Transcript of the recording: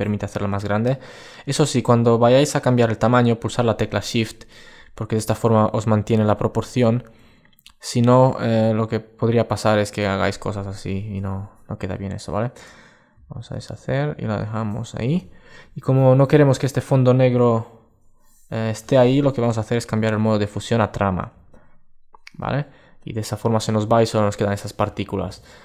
permite hacerla más grande. Eso sí, cuando vayáis a cambiar el tamaño, pulsar la tecla Shift, porque de esta forma os mantiene la proporción. Si no, lo que podría pasar es que hagáis cosas así y no queda bien eso, ¿vale? Vamos a deshacer y la dejamos ahí. Y como no queremos que este fondo negro esté ahí, lo que vamos a hacer es cambiar el modo de fusión a trama, ¿vale? Y de esa forma se nos va y solo nos quedan esas partículas.